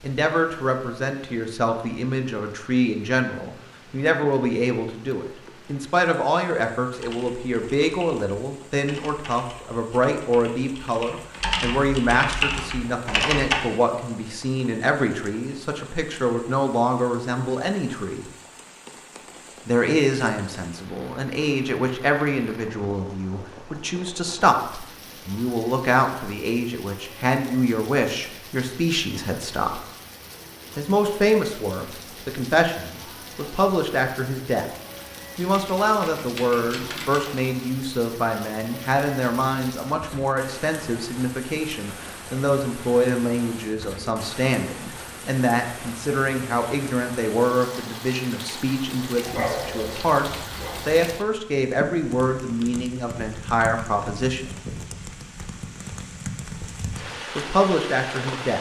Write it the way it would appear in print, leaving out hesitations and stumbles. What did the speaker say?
endeavor to represent to yourself the image of a tree in general, you never will be able to do it. In spite of all your efforts, it will appear big or little, thin or tough, of a bright or a deep color, and were you master to see nothing in it but what can be seen in every tree, such a picture would no longer resemble any tree. There is, I am sensible, an age at which every individual of you would choose to stop, and you will look out for the age at which, had you your wish, your species had stopped. His most famous work, The Confessions, was published after his death. We must allow that the words, first made use of by men, had in their minds a much more extensive signification than those employed in languages of some standing, and that, considering how ignorant they were of the division of speech into its constituent parts, they at first gave every word the meaning of an entire proposition. It was published after his death.